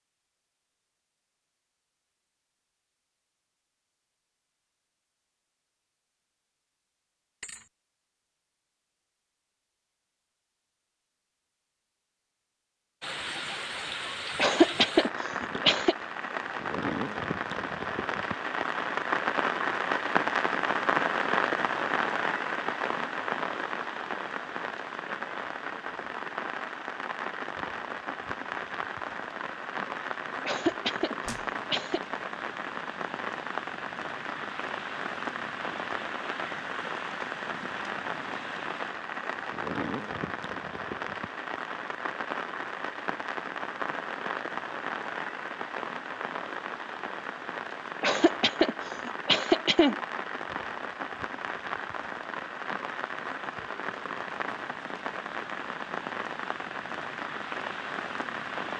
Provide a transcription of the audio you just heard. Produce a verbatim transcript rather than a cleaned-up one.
(no speech)